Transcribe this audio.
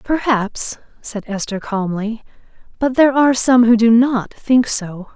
"Perhaps," said Esther calmly, "but there are some who do not think so."